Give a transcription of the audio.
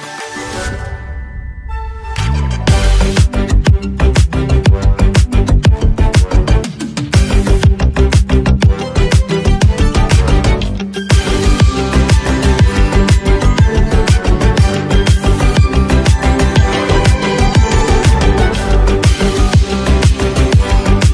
(no speech)